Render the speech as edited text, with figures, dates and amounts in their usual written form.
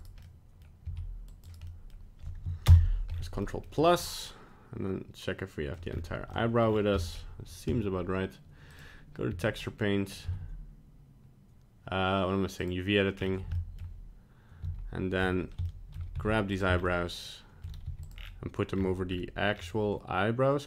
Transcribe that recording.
Press Ctrl plus, and then check if we have the entire eyebrow with us. It seems about right. Go to texture paint. What am I saying? UV editing. And then grab these eyebrows and put them over the actual eyebrows.